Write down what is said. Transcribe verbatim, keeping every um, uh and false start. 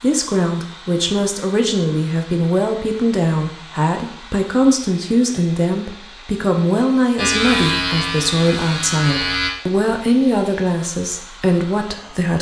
This ground, which must originally have been well beaten down, had, by constant use and damp, become well-nigh as muddy as the soil outside. There were any other glasses, and what they had